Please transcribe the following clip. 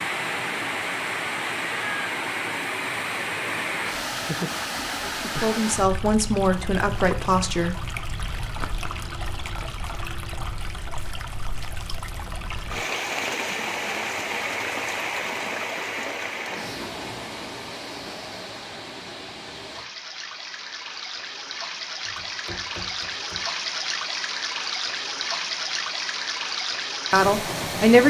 He pulled himself once more to an upright posture. Battle. I never